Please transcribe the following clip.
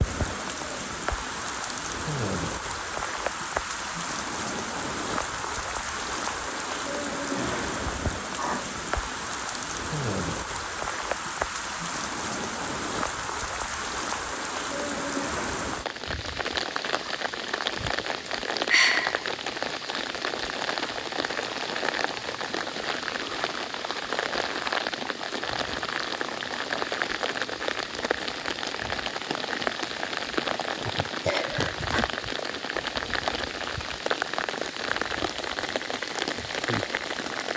(no speech)